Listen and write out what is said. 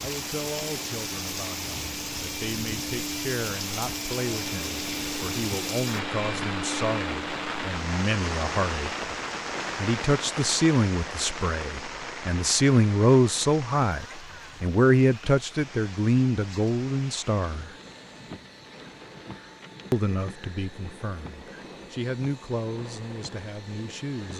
I will tell all children about him, that they may take care and not play with him, for he will only cause them sorrow and many a heartache. And he touched the ceiling with the spray, and the ceiling rose so high, and where he had touched it there gleamed a golden star. Old enough to be confirmed. She had new clothes and was to have new shoes.